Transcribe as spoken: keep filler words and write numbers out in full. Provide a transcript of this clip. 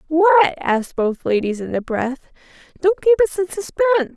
"What?" asked both ladies in a breath. "Don't keep us in suspense."